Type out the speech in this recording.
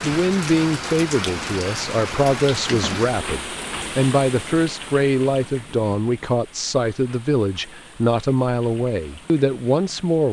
The wind being favorable to us, our progress was rapid, and by the first gray light of dawn we caught sight of the village not a mile away. We knew that once more